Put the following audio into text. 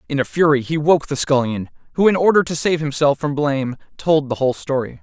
In a fury, he woke the scullion, who, in order to save himself from blame, told the whole story.